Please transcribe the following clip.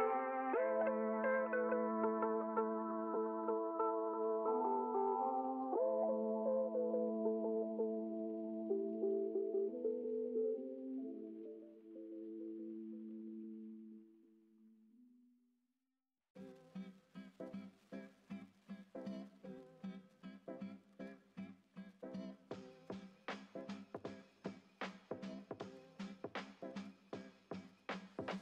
(no speech)